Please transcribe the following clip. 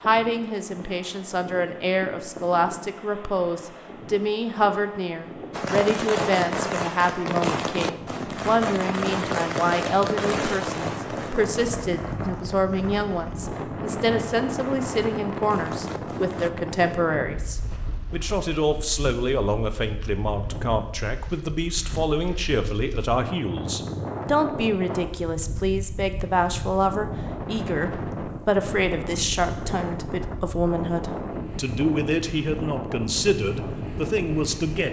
Hiding his impatience under an air of scholastic repose, Demi hovered near, ready to advance when the happy moment came, wondering meantime why elderly persons persisted in absorbing young ones, instead of sensibly sitting in corners with their contemporaries. We trotted off slowly along a faintly marked cart track, with the beast following cheerfully at our heels. "Don't be ridiculous, please," begged the bashful lover, eager, but afraid of this sharp-tongued bit of womanhood. To do with it he had not considered. The thing was to get